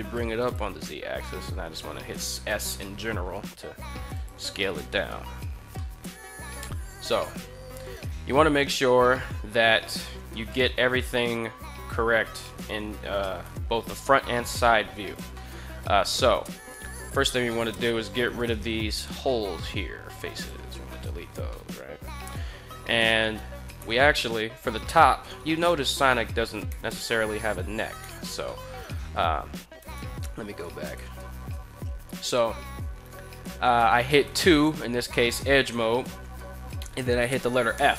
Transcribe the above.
bring it up on the Z-axis, and I just want to hit S in general to scale it down. So you want to make sure that you get everything correct in both the front and side view. So first thing you want to do is get rid of these holes here, faces. You want to delete those, right? And we actually, for the top, you notice Sonic doesn't necessarily have a neck. So let me go back. So I hit 2, in this case edge mode, and then I hit the letter F.